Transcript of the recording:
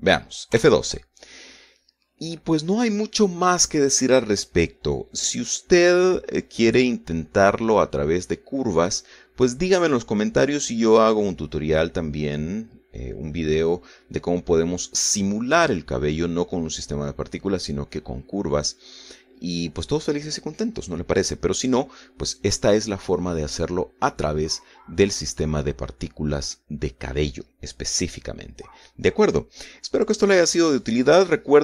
Veamos, F12. Y pues no hay mucho más que decir al respecto. Si usted quiere intentarlo a través de curvas, pues dígame en los comentarios y yo hago un tutorial también, un video de cómo podemos simular el cabello, no con un sistema de partículas, sino que con curvas. Y pues todos felices y contentos, ¿no le parece? Pero si no, pues esta es la forma de hacerlo a través del sistema de partículas de cabello específicamente. ¿De acuerdo? Espero que esto le haya sido de utilidad. Recuerden